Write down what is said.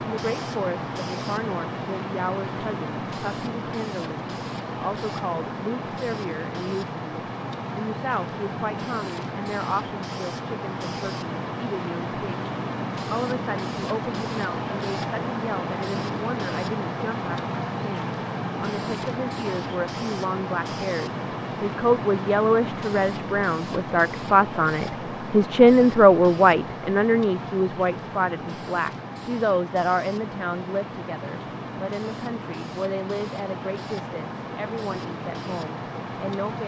In the great forests of the far north lived Yowler's cousin, Tufty the Sanderling, also called Moose Ferrier and Moose Meat. In the south he was quite common, and there often killed chickens and turkeys, even young pigs. All of a sudden he opened his mouth and gave such a yell that it is a wonder I didn't jump out of my skin. On the tips of his ears were a few long black hairs. His coat was yellowish to reddish brown, with dark spots on it. His chin and throat were white, and underneath he was white spotted with black. See those that are in the towns live together, but in the country, where they live at a great distance, every one eats at home, and no family